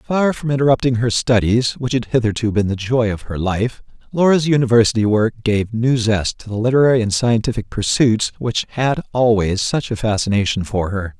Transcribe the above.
Far from interrupting her studies, which had hitherto been the joy of her life, Laura's university work gave new zest to the literary and scientific pursuits which had always such a fascination for her.